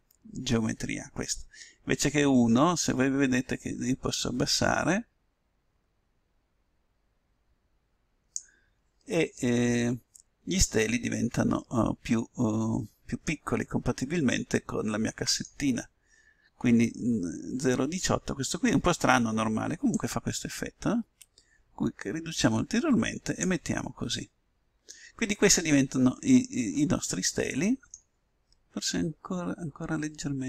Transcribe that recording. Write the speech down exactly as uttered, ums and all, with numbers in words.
geometria, questa. Invece che uno, se voi vedete che io posso abbassare e eh, gli steli diventano uh, più, uh, più piccoli compatibilmente con la mia cassettina. Quindi zero virgola diciotto, questo qui è un po' strano, normale, comunque fa questo effetto. Eh? Qui riduciamo ulteriormente e mettiamo così. Quindi questi diventano i, i, i nostri steli. Forse ancora, ancora leggermente